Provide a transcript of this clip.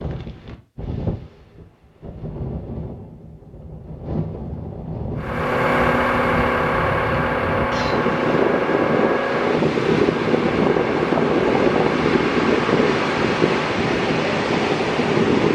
(no speech)